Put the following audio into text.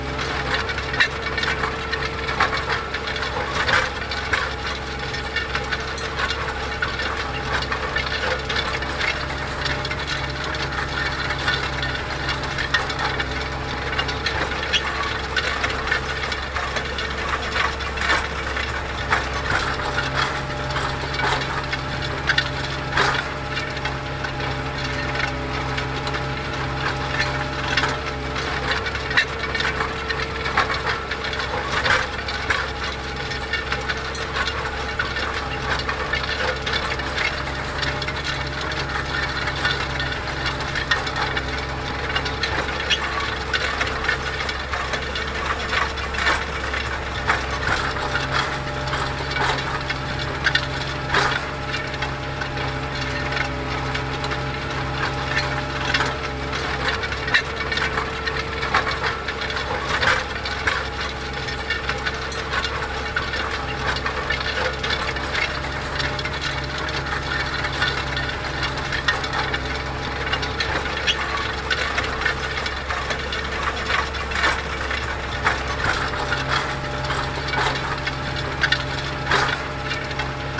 (no speech)